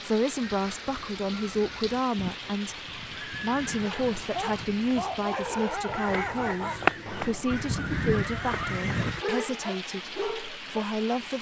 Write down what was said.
Sir Isumbras buckled on his awkward armor and, mounting a horse that had been used by the smith to carry coals, proceeded to the field of battle. Hesitated, for her love for